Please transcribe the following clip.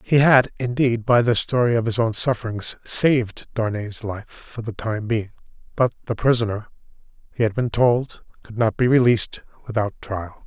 He had, indeed, by the story of his own sufferings, saved Darnay's life for the time being. But the prisoner, he had been told, could not be released without trial.